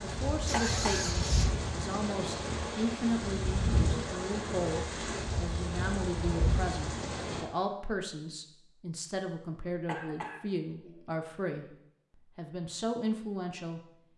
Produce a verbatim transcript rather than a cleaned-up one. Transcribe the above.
The force of a statement is almost infinitely reduced or whole as we normally do at present, that all persons, instead of a comparatively few, are free, have been so influential